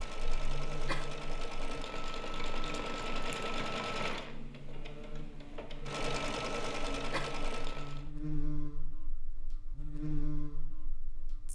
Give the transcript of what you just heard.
(no speech)